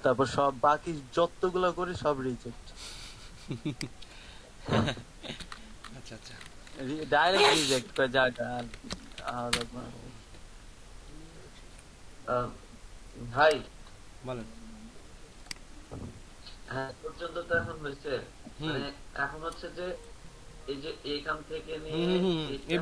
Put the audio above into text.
তারপর সব বাকি যতগুলো করি সব রিজেক্ট। আচ্ছা আচ্ছা, ডাইরেক্ট রিজেক্ট করে জায়গা। ভাই বলেন। হ্যাঁ পর্যন্ত তো এখন হয়েছে, এখন হচ্ছে যে এই যে এখান থেকে নিয়ে